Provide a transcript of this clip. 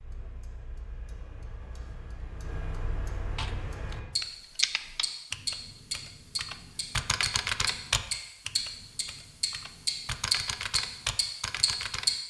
(no speech)